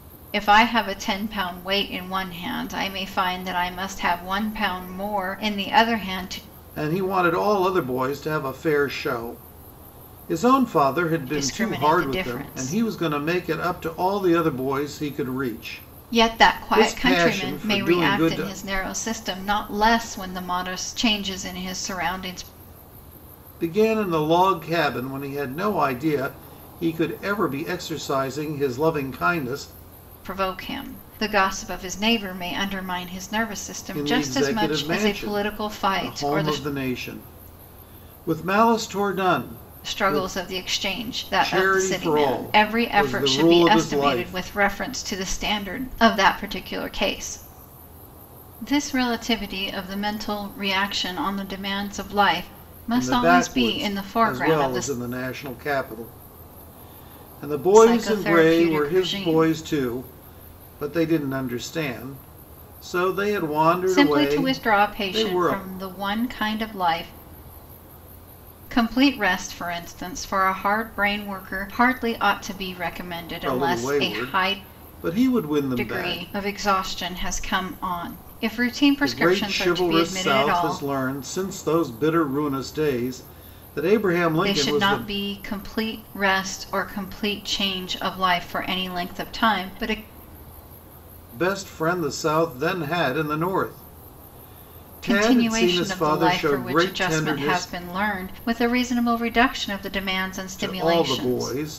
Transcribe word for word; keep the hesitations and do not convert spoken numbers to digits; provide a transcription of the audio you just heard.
If I have a ten pound weight in one hand, I may find that I must have one pound more in the other hand to... And he wanted all other boys to have a fair show. His own father had been too hard with him, and he was going to make it up to all the other boys he could reach. Yet that quiet countryman may react in his narrow system not less when the modest changes in his surroundings began in the log cabin, when he had no idea he could ever be exercising his loving kindness provoke him. The gossip of his neighbor may undermine his nervous system just as much as a political fight the home or the, of the nation. With malice toward none, struggles of the exchange, that of the city man. Every effort should be estimated with reference to the standard of that particular case. This relativity of the mental reaction on the demands of life must always be in the foreground as well of this as in the national capital. And the boys in gray were his regime. boys too, but they didn't understand. So they had wandered Simply away. Simply to withdraw a patient from the one kind of life. Complete rest, for instance, for a hard brain worker hardly ought to be recommended a unless wayward, a high but he would win them degree back. of exhaustion has come on. If routine prescriptions are to be admitted South at all, has learned since those bitter, ruinous days that Abraham Lincoln they should was not the be complete rest or complete change of life for any length of time, but a best friend the South then had in the North. Continuation of the life for which adjustment has been learned, with a reasonable reduction of the demands and stimulations. To all the boys,